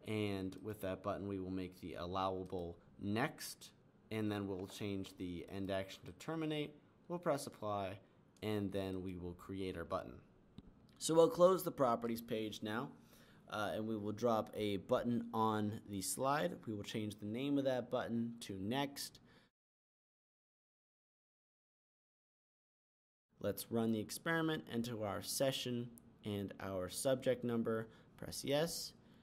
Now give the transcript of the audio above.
And with that button, we will make the allowable next, and then we'll change the end action to terminate. We'll press apply, and then we will create our button. So we'll close the properties page now, and we will drop a button on the slide. We will change the name of that button to next. Let's run the experiment, enter our session and our subject number, press yes.